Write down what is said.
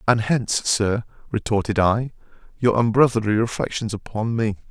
"And hence, sir," retorted I, "your unbrotherly reflections upon me."